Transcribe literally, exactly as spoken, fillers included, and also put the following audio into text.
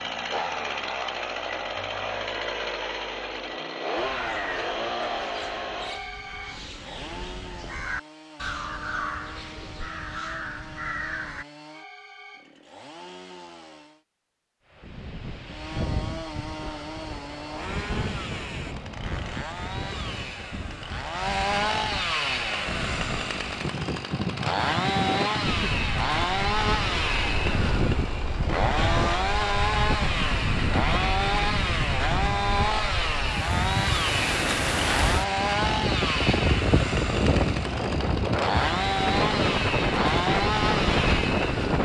(no speech)